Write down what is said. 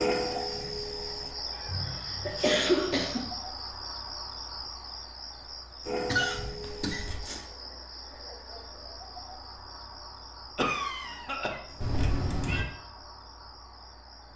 (no speech)